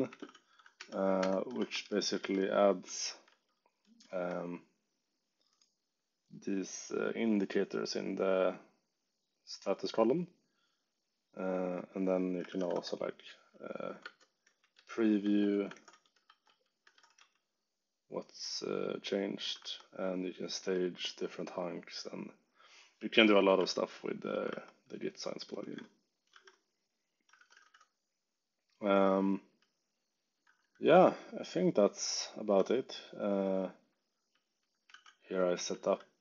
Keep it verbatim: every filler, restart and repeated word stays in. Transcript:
uh, which basically adds um, these uh, indicators in the status column, uh, and then you can also like uh, preview what's uh, changed, and you can stage different hunks, and you can do a lot of stuff with the, the Git Signs plugin. Um, yeah, I think that's about it. Uh, here I set up